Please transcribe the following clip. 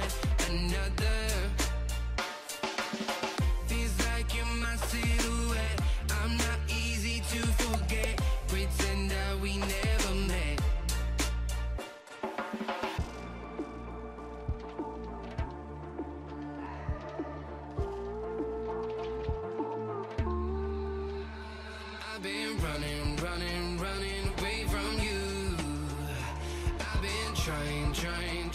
another. Feels like you're my silhouette. I'm not easy to forget. Pretend that we never met. I've been running away from you. I've been trying